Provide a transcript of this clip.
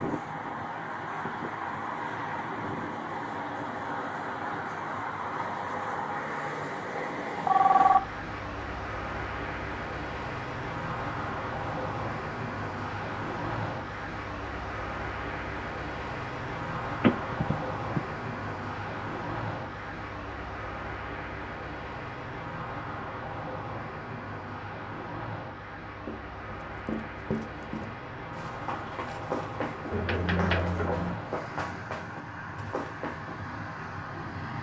(no speech)